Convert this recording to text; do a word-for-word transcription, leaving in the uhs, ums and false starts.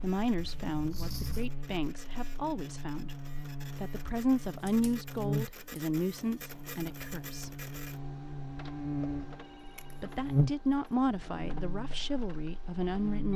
The miners found what the Great Banks have always found, that the presence of unused gold is a nuisance and a curse. But that did not modify the rough chivalry of an unwritten